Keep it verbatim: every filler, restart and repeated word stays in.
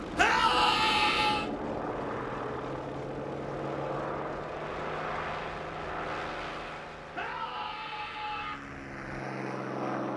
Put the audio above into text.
(no speech)